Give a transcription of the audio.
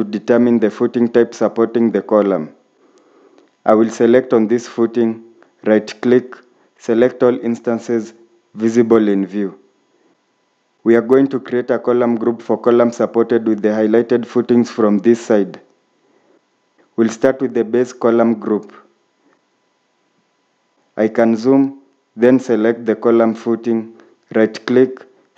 to determine the footing type supporting the column. I will select on this footing, right-click, select all instances visible in view. We are going to create a column group for columns supported with the highlighted footings from this side. We'll start with the base column group. I can zoom, then select the column footing, right-click,